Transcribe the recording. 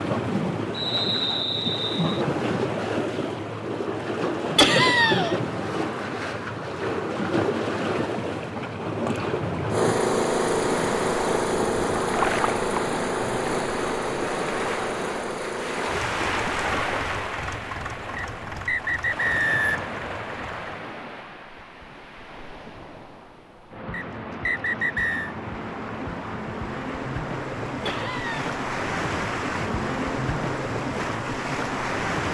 (no speech)